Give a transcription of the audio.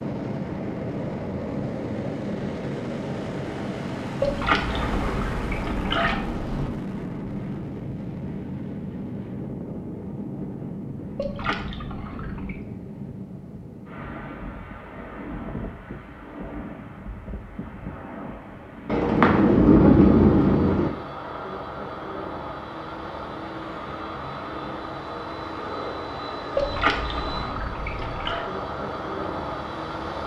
(no speech)